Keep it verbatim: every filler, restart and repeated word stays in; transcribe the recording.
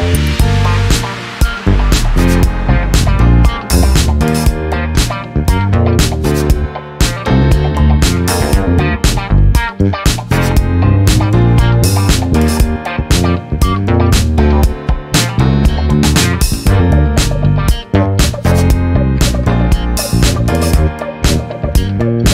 (no speech)